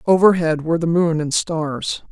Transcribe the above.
Overhead were the moon and stars.